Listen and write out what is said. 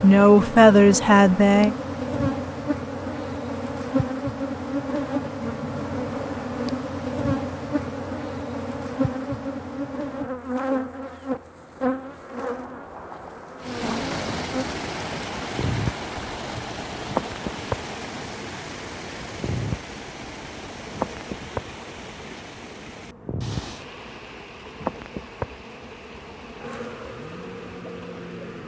No feathers had they.